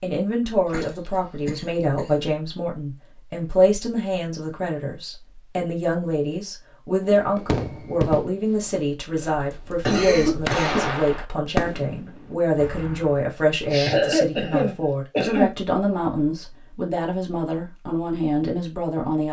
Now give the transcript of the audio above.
An inventory of the property was made out by James Morton, and placed in the hands of the creditors; and the young ladies, with their uncle, were about leaving the city to reside for a few days on the banks of Lake Pontchartrain, where they could enjoy a fresh air that the city could not afford. Was erected on the mountains, with that of his mother on one hand and his brother on the other.